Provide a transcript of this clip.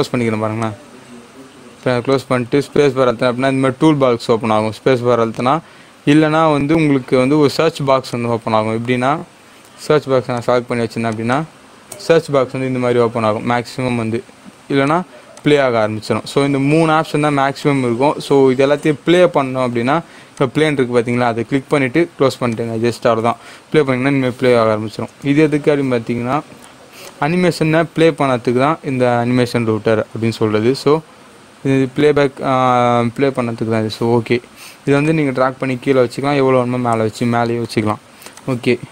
Close பண்ணிக்கிறேன் பாருங்களேன். இப்போ க்ளோஸ் பண்ணிட்டு ஸ்பேஸ் பார் அழுத்தினா அப்படின்னா இந்த மாதிரி டூல் பாக்ஸ் ஓப்பன் ஆகும். ஸ்பேஸ் பார் அழுத்தினா இல்லைனா வந்து உங்களுக்கு வந்து ஒரு சர்ச் பாக்ஸ் வந்து ஓப்பன் ஆகும். எப்படின்னா சர்ச் பாக்ஸ் நான் செலக்ட் பண்ணி வச்சுருந்தேன் அப்படின்னா சர்ச் பாக்ஸ் வந்து இந்த மாதிரி ஓப்பன் ஆகும் மேக்ஸிமம் வந்து, இல்லைனா ப்ளே ஆக ஆரம்பிச்சிடும். ஸோ இந்த 3 ஆப்ஷன் தான் மேக்ஸிமம் இருக்கும். ஸோ இது எல்லாத்தையும் ப்ளே பண்ணோம் அப்படின்னா இப்போ ப்ளேன் இருக்குது பார்த்தீங்களா, அதை கிளிக் பண்ணிவிட்டு க்ளோஸ் பண்ணிட்டேங்க. ஜஸ்ட் அவ்வளோ தான். ப்ளே பண்ணிங்கன்னா இனிமேல் ப்ளே ஆக ஆரம்பிச்சிடும். இது எதுக்கு அப்படின்னு பார்த்தீங்கன்னா அனிமேஷனை ப்ளே பண்ணதுக்கு தான் இந்த அனிமேஷன் ரூட்டர் அப்படின்னு சொல்கிறது. ஸோ இது ப்ளேபேக் ப்ளே பண்ணதுக்கு தான் இது. ஸோ ஓகே, இது வந்து நீங்கள் ட்ராக் பண்ணி கீழே வச்சுக்கலாம், எவ்வளோ வேணுமோ மேலே மேலேயும் வச்சுக்கலாம். ஓகே.